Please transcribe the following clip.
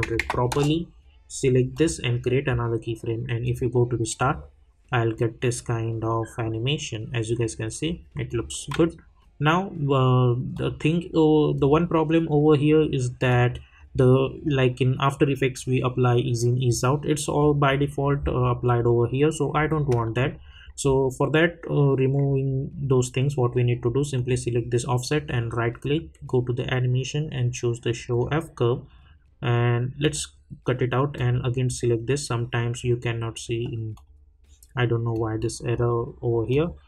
it properly, select this and create another keyframe. And if you go to the start, I'll get this kind of animation. As you guys can see, it looks good. Now the one problem over here is that like in After Effects we apply ease in, ease out. It's all by default applied over here, so I don't want that. So for that, removing those things, what we need to do, simply select this offset and right click, go to the animation and choose the show F curve, and let's cut it out and again select this. Sometimes you cannot see in, I don't know why this error over here.